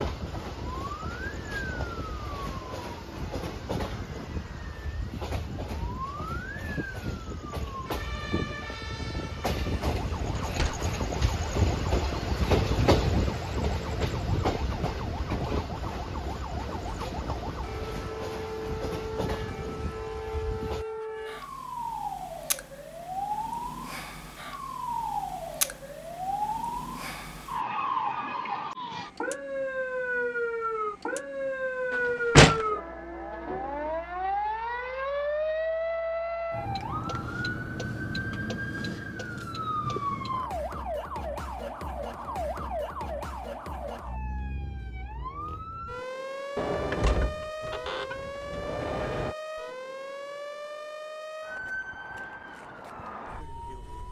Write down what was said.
(no speech)